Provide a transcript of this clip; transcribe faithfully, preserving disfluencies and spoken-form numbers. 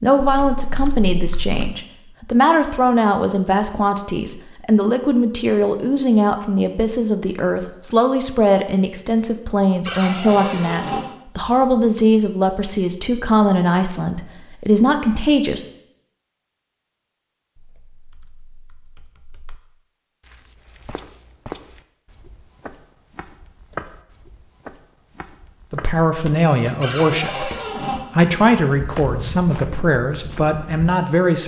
No violence accompanied this change. The matter thrown out was in vast quantities, and the liquid material oozing out from the abysses of the earth slowly spread in extensive plains or in hillocky masses. The horrible disease of leprosy is too common in Iceland. It is not contagious. The paraphernalia of worship. I try to record some of the prayers, but am not very